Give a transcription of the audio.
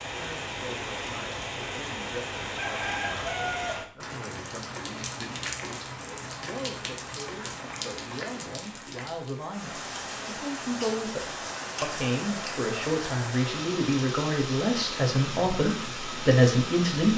Talking for a short time recently to be regarded less as an author than as an incident